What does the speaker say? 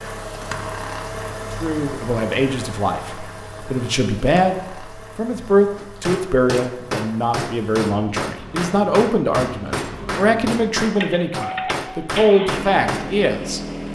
It will have ages of life. But if it should be bad, from its birth to its burial will not be a very long journey. It is not open to argument or academic treatment of any kind. The cold fact is